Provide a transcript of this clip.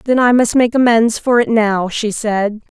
"Then I must make amends for it now," she said.